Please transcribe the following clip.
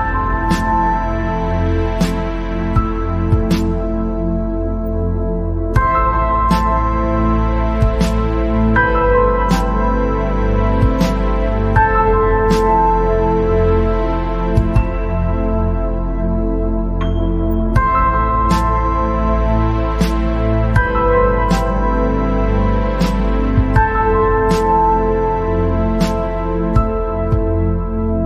(no speech)